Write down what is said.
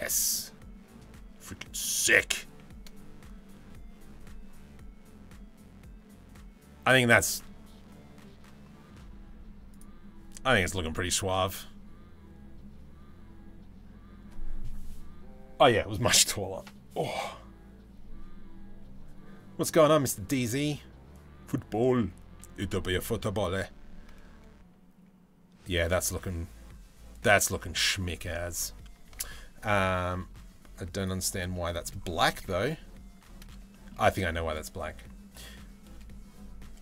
Yes. Freaking sick. I think it's looking pretty suave. Oh yeah, it was much taller. Oh. What's going on, Mr. DZ? Football. It'll be a football, eh? Yeah, that's looking schmick as. I don't understand why that's black though. I think I know why that's black.